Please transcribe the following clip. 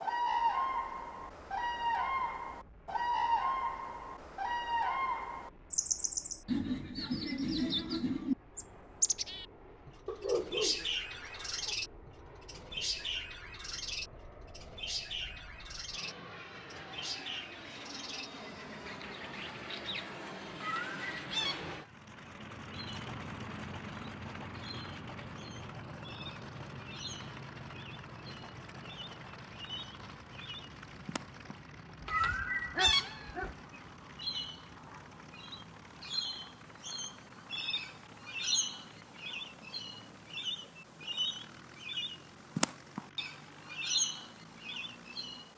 (no speech)